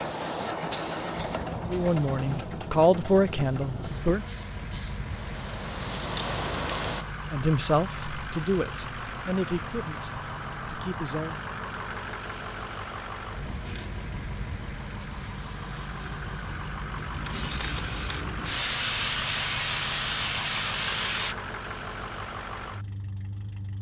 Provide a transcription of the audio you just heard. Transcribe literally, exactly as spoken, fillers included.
One morning, called for a candle, and himself to do it, and if he couldn't, to keep his own.